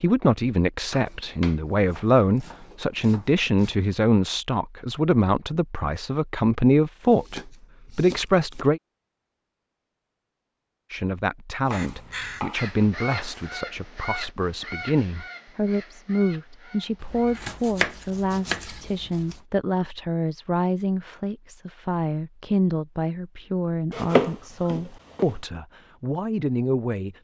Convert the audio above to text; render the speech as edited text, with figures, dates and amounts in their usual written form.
He would not even accept, in the way of loan, such an addition to his own stock as would amount to the price of a company of foot, but expressed great of that talent which had been blessed with such a prosperous beginning. Her lips moved, and she poured forth the last petition that left her as rising flakes of fire kindled by her pure and ardent soul. Water widening away